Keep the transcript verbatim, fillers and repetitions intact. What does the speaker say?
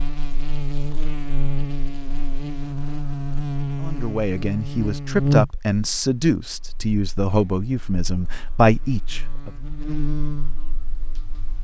Underway again, he was tripped up and seduced, to use the hobo euphemism, by each of them.